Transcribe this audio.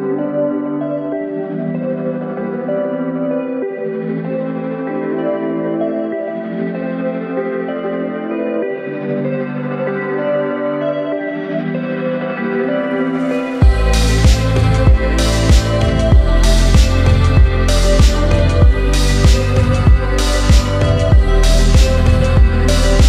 (no speech)